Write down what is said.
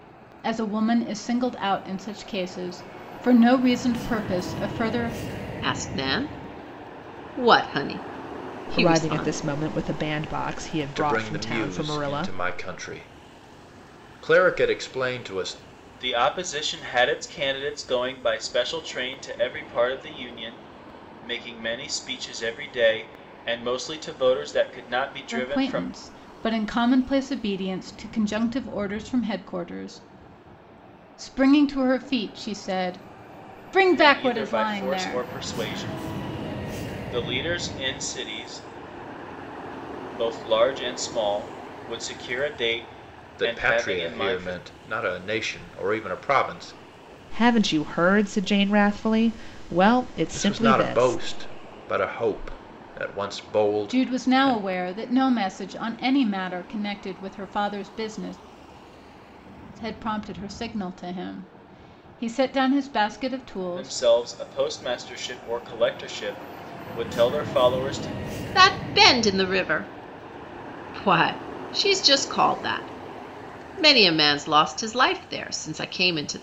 as a woman is singled out in such cases, for no reasoned purpose of further... asked Nan. What, honey? Arriving at this moment with a bandbox he had brought from town for Marilla. To my country. Cleric had explained to us the opposition had its candidates going by special train to every part of the Union, making many speeches every day, and mostly to voters that could not be driven from... but in commonplace obedience to conjunctive orders from headquarters. Springing to her feet, she said, "Bring back what is lying there." Either by force or persuasion. The leaders in cities, both large and small, would secure a date. That patria here meant not a nation or even a province. "Haven't you heard?" said Jane wrathfully. "Well, it's simply this. This was not a boast, but a hope, at once bold." Jude was now aware that no message on any matter connected with her father's business had prompted her signal to him. He set down his basket of tools. Themselves a postmastership or collectorship would tell their followers to... That bend in the river. Why, she's just called that. Many a man's lost his life there since I came into